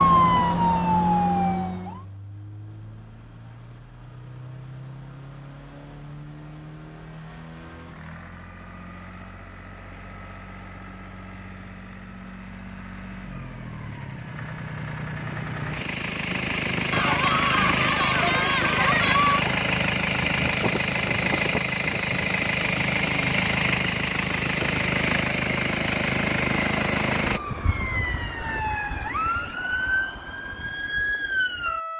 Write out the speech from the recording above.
(no speech)